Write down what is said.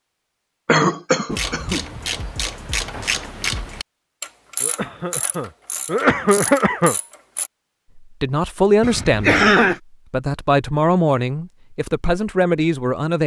Did not fully understand it, but that by tomorrow morning, if the present remedies were unavailable,